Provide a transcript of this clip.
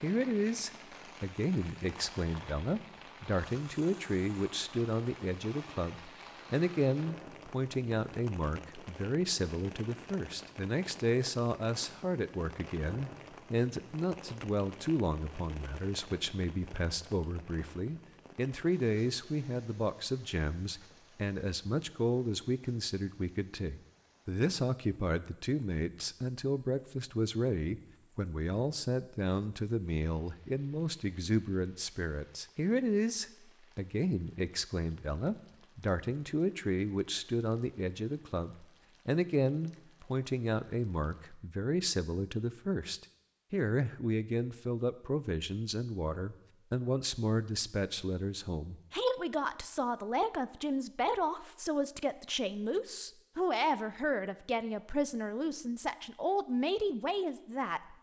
"Here it is again!" exclaimed Bella, darting to a tree which stood on the edge of the clump, and again pointing out a mark very similar to the first. The next day saw us hard at work again, and, not to dwell too long upon matters which may be passed over briefly, in 3 days we had the box of gems and as much gold as we considered we could take. This occupied the 2 mates until breakfast was ready, when we all sat down to the meal in most exuberant spirits. "Here it is again!" exclaimed Ella, darting to a tree which stood on the edge of the clump, and again pointing out a mark very similar to the first. Here we again filled up provisions and water, and once more dispatched letters home. "Hain't we got to saw the leg of Jim's bed off so as to get the chain loose? Who ever heard of getting a prisoner loose in such an old matey way as that?